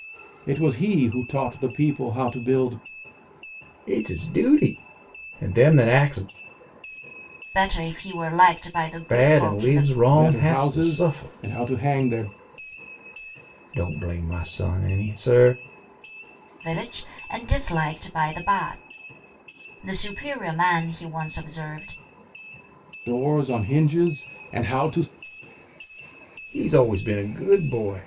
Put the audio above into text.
It was he who taught the people how to build. It's his duty. And them that acts better if he were liked by the good bad and leaves wrong has to suffer. And how to hang there. Don't blame my son any, sir. Village and disliked by the bad. The superior man, he once observed. Doors on hinges and how to... He's always been a good boy.